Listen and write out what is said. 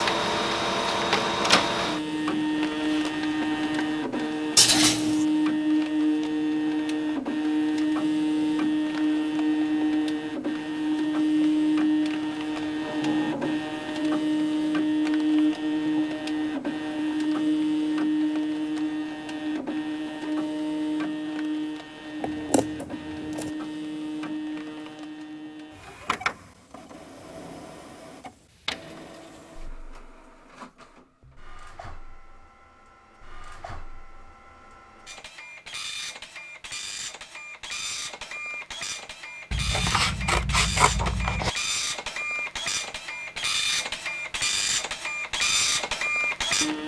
(no speech)